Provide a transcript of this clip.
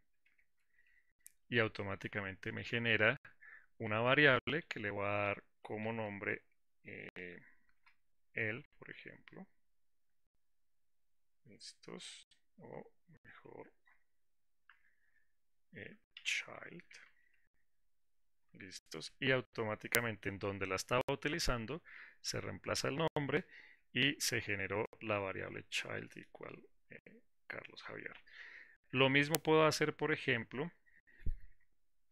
y automáticamente me genera una variable que le voy a dar como nombre el, por ejemplo, estos, o mejor child, listos, y automáticamente en donde la estaba utilizando se reemplaza el nombre y se generó la variable child igual Carlos Javier. Lo mismo puedo hacer, por ejemplo,